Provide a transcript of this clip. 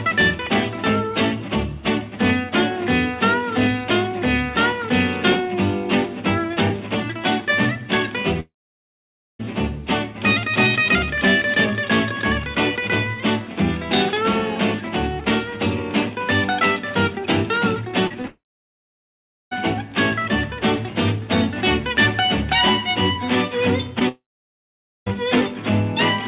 (no speech)